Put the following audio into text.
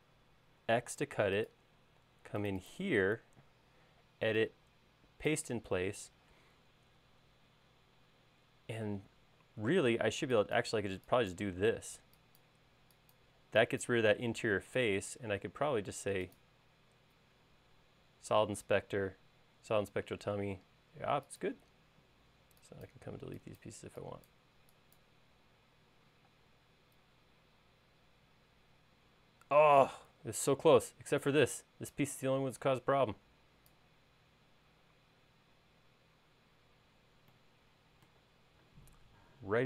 X to cut it, come in here, edit, paste in place, and really I should be able to, actually I could probably just do this. That gets rid of that interior face, and I could probably just say solid inspector will tell me, yeah, it's good. So I can come and delete these pieces if I want. Oh, it's so close, except for this. This piece is the only one that's caused a problem. Right